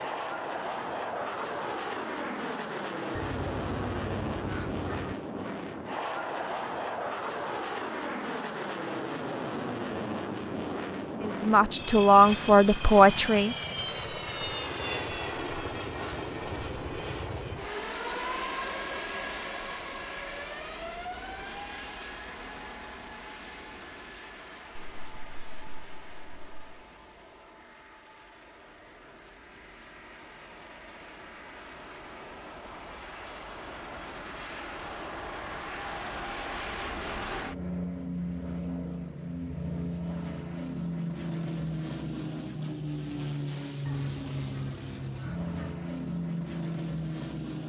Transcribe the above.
It's much too long for the poetry.